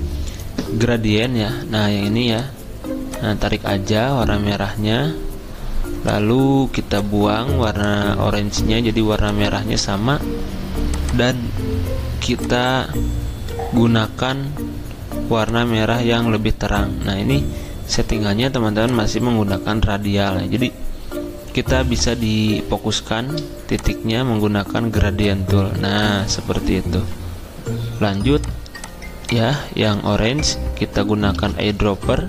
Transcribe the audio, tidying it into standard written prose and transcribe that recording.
gradien ya. Nah yang ini ya. Nah tarik aja warna merahnya, lalu kita buang warna orange-nya, jadi warna merahnya sama, dan kita gunakan warna merah yang lebih terang. Nah ini settingannya teman-teman masih menggunakan radial ya. Jadi kita bisa difokuskan titiknya menggunakan gradient tool. Nah seperti itu. Lanjut ya, yang orange kita gunakan eyedropper.